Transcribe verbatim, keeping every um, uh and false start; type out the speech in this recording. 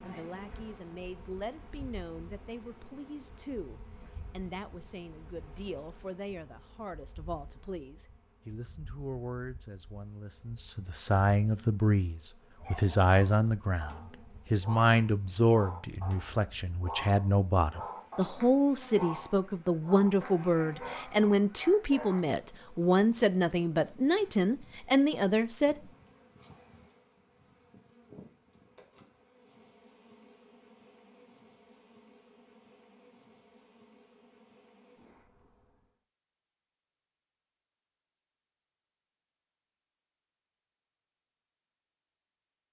and the lackeys and maids let it be known that they were pleased too, and that was saying a good deal, for they are the hardest of all to please. He listened to her words as one listens to the sighing of the breeze, with his eyes on the ground, his mind absorbed in reflection which had no bottom. The whole city spoke of the wonderful bird, and when two people met, one said nothing but "Nightin," and the other said